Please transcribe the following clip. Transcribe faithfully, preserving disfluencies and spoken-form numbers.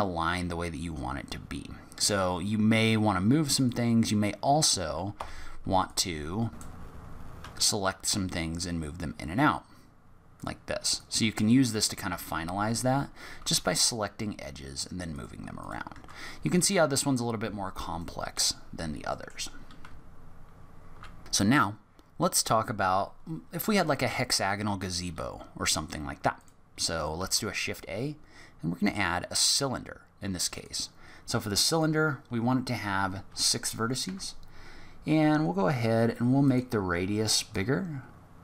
align the way that you want it to be. So you may want to move some things. You may also want to select some things and move them in and out like this. So you can use this to kind of finalize that just by selecting edges and then moving them around. You can see how this one's a little bit more complex than the others. So now let's talk about if we had like a hexagonal gazebo or something like that. So let's do a Shift A and we're going to add a cylinder in this case. So for the cylinder, we want it to have six vertices, and we'll go ahead and we'll make the radius bigger.